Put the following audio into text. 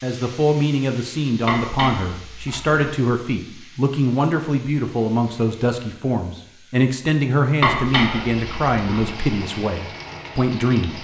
As the full meaning of the scene dawned upon her, she started to her feet, looking wonderfully beautiful amongst those dusky forms, and extending her hands to me began to cry in the most piteous way. Quaint dream!